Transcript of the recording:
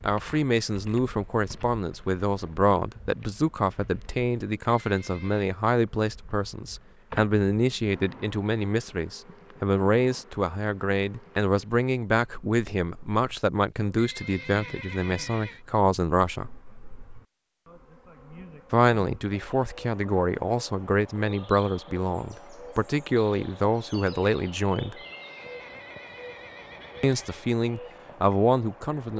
Our Freemasons knew from correspondence with those abroad that Bezúkhov had obtained the confidence of many highly placed persons, had been initiated into many mysteries, had been raised to a higher grade, and was bringing back with him much that might conduce to the advantage of the Masonic cause in Russia. Finally, to the fourth category also a great many brothers belonged, particularly those who had lately joined. Hence the feeling of one who confidently